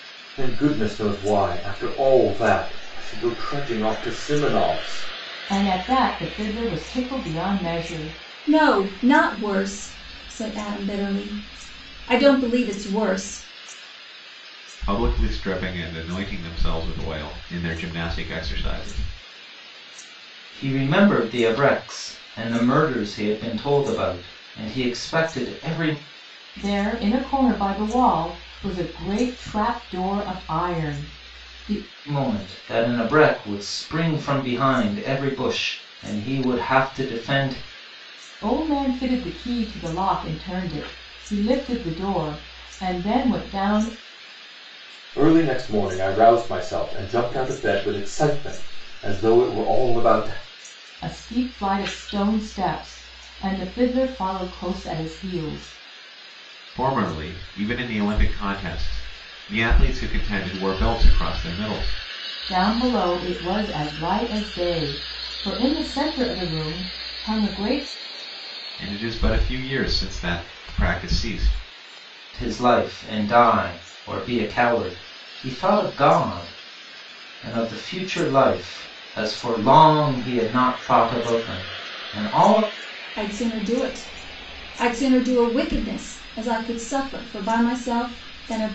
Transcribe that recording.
And goodness knows why, after all that, I should go trudging off to Simonov's. And at that the fiddler was tickled beyond measure. No, not worse, said Adam bitterly. I don't believe it's worse. Publicly stripping and anointing themselves with oil in their gymnastic exercises. He remembered the Abreks and the murders he had been told about, and he expected every... There, in a corner by the wall, was a great trap door of iron. The moment that an Abrek would spring from behind every bush, and he would have to defend... Old Man fitted the key to the lock and turned it. He lifted the door, and then went down... Early next morning I roused myself and jumped out of bed with excitement, as though it were all about to... A steep flight of stone steps, and the fiddler followed close at his heels. Formerly, even in the Olympic contests, the athletes who contended wore belts across their middles. Down below it was as light as day, for in the center of the room hung a great... And it is but a few years since that practice ceased. His life and die, or be a coward. He thought of God, and of the future life, as for long he had not thought of them, and all... I'd sooner do it. I'd sooner do a wickedness, as I could suffer for by myself, than a